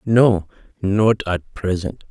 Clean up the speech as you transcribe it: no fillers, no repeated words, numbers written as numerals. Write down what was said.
No, not at present.